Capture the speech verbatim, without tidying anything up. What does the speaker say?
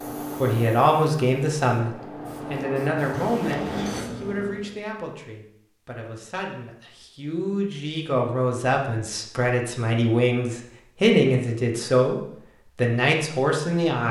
for he had almost gained the summit, and in another moment he would have reached the apple tree. But of a sudden, a huge eagle rose up and spread its mighty wings, hitting as it did so the knight's horse in the eye.